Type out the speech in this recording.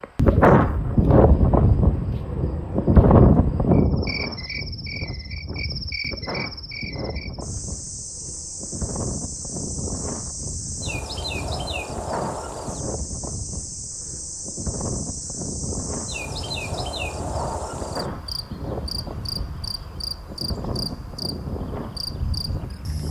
(no speech)